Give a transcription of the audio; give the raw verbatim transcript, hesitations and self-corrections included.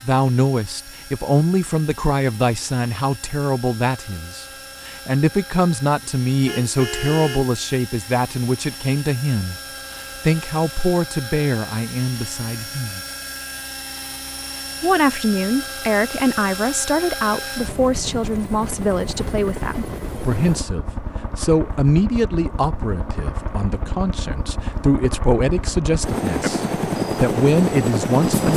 Thou knowest, if only from the cry of thy Son, how terrible that is. And if it comes not to me in so terrible a shape as that in which it came to him, think how poor to bear I am beside him. One afternoon, Eric and Ivra started out for the Forest Children's Moss Village to play with them. Comprehensive, so immediately operative on the conscience through its poetic suggestiveness, that when it is once